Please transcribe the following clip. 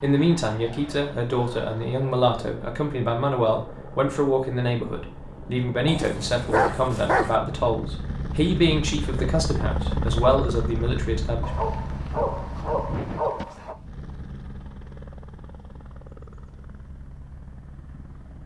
In the meantime, Yaquita, her daughter, and the young mulatto, accompanied by Manuel, went for a walk in the neighbourhood, leaving Benito to settle with the commandant about the tolls, he being chief of the custom house, as well as of the military establishment.